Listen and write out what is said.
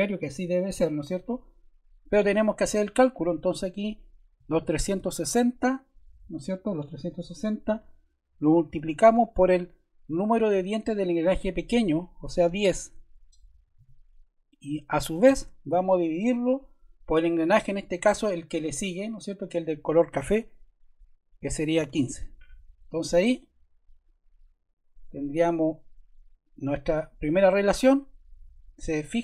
que así debe ser, ¿no es cierto? Pero tenemos que hacer el cálculo. Entonces aquí los 360, ¿no es cierto? Los 360 lo multiplicamos por el número de dientes del engranaje pequeño, o sea 10. Y a su vez vamos a dividirlo por el engranaje, en este caso el que le sigue, ¿no es cierto? Que es el del color café, que sería 15. Entonces ahí tendríamos nuestra primera relación. Se fija